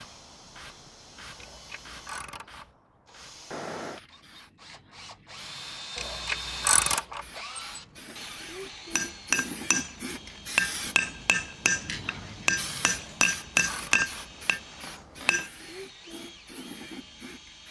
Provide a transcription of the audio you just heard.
(no speech)